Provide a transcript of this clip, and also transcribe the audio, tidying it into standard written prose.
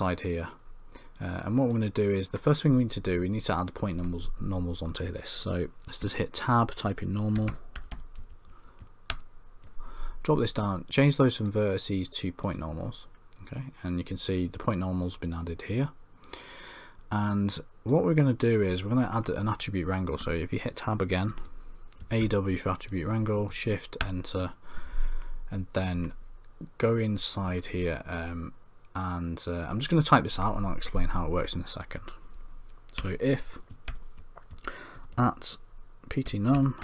side here. And what we're going to do is, the first thing we need to do, we need to add the point normals onto this. So let's just hit tab, type in normal, drop this down, change those from vertices to point normals. Okay, and you can see the point normals been added here. And what we're going to do is we're going to add an attribute wrangle. So if you hit tab again, AW for attribute wrangle, shift enter, and then go inside here, and I'm just going to type this out and I'll explain how it works in a second. So if at ptnum